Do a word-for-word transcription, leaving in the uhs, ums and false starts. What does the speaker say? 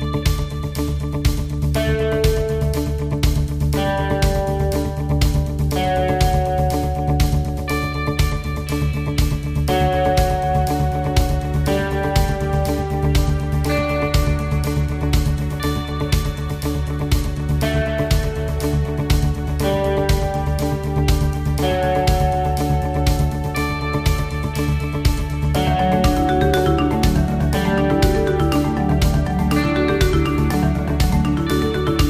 (no speech)